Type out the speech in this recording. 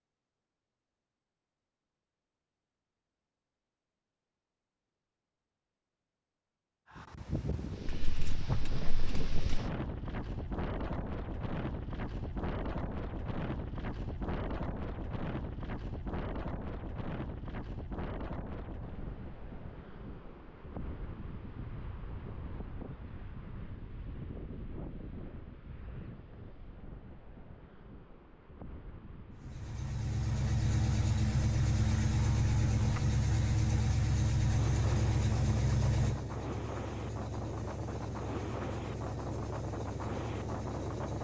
(no speech)